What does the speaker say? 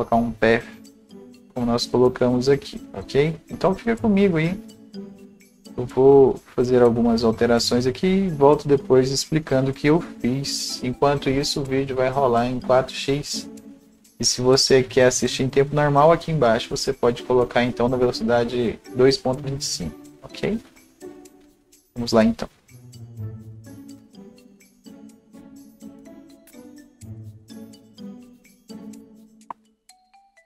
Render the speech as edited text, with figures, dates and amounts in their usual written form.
colocar um path como nós colocamos aqui, ok? Então fica comigo aí. Eu vou fazer algumas alterações aqui e volto depois explicando o que eu fiz. Enquanto isso, o vídeo vai rolar em 4x. E se você quer assistir em tempo normal, aqui embaixo você pode colocar então na velocidade 2.25, ok? Vamos lá então.